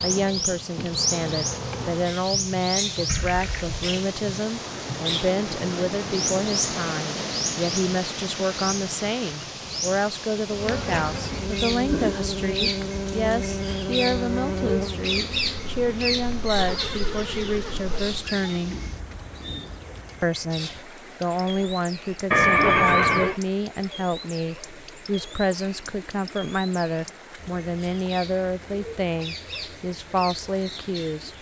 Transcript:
a young person can stand it, but an old man gets racked with rheumatism, and bent and withered before his time, yet he must just work on the same, or else go to the workhouse." But the length of a street, yes, the air of a mill to street, cheered her young blood before she reached her first turning. "Person, the only one who could sympathize with me and help me, whose presence could comfort my mother more than any other earthly thing, is falsely accused.